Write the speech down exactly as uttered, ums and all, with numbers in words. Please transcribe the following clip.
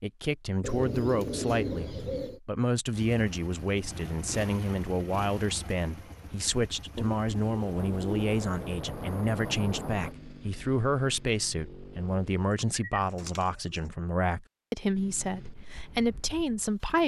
It kicked him toward the rope slightly, but most of the energy was wasted in sending him into a wilder spin. He switched to Mars Normal when he was a liaison agent and never changed back. He threw her her spacesuit and one of the emergency bottles of oxygen from the rack. Him, he said, and obtained some pipes